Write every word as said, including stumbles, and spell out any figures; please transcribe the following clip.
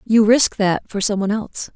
You risk that for someone else.